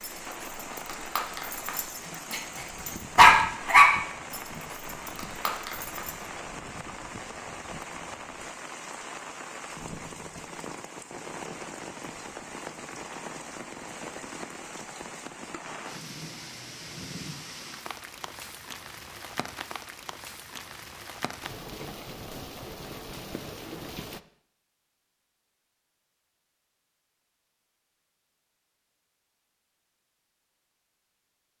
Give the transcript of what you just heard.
(no speech)